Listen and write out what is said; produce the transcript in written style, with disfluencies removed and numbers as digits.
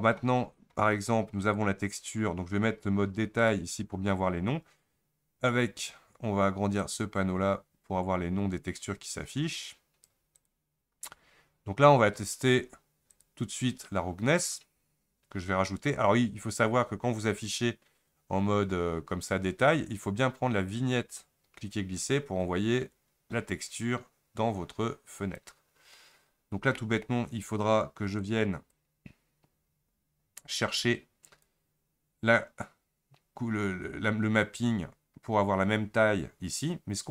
Maintenant, par exemple, nous avons la texture. Donc, je vais mettre le mode détail ici pour bien voir les noms. On va agrandir ce panneau-là pour avoir les noms des textures qui s'affichent. Donc là, on va tester tout de suite la roughness que je vais rajouter. Alors oui, il faut savoir que quand vous affichez en mode comme ça détail, il faut bien prendre la vignette cliquer-glisser pour envoyer la texture dans votre fenêtre. Donc là, tout bêtement, il faudra que je vienne chercher le mapping pour avoir la même taille ici. Mais ce